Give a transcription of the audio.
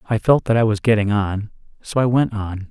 I felt that I was getting on, so I went on.